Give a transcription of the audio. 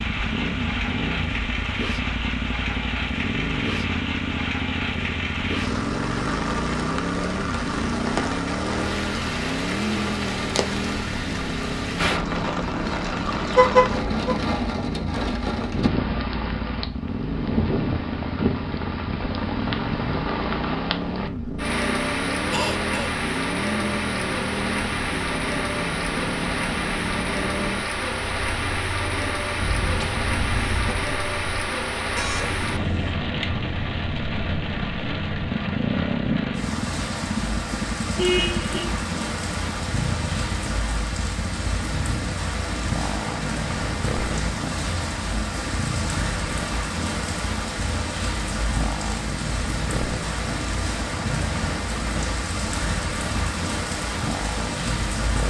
(no speech)